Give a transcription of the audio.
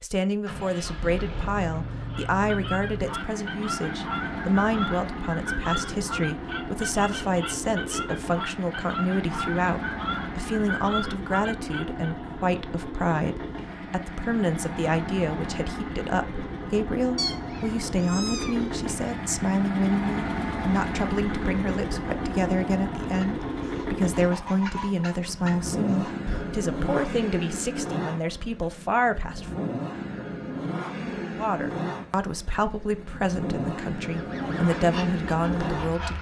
Standing before this abraded pile, the eye regarded its present usage, the mind dwelt upon its past history with a satisfied sense of functional continuity throughout, a feeling almost of gratitude and quite of pride at the permanence of the idea which had heaped it up. "Gabriel, will you stay on with me?" she said, smiling winningly, and not troubling to bring her lips quite together again at the end, because there was going to be another smile soon. "'Tis a poor thing to be 60 when there's people far past 40. Water." God was palpably present in the country, and the devil had gone with the world to